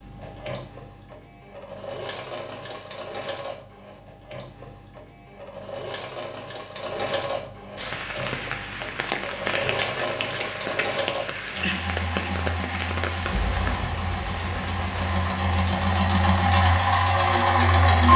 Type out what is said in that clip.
(no speech)